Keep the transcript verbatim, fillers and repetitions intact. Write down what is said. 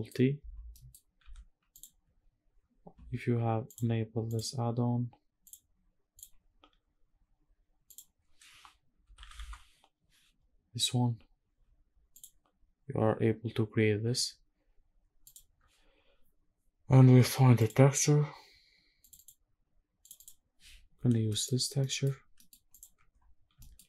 if you have enabled this add-on. This one, you are able to create this, and we find the texture. I'm gonna use this texture.